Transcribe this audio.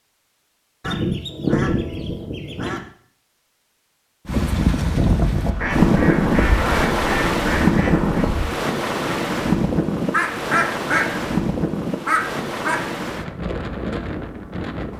(no speech)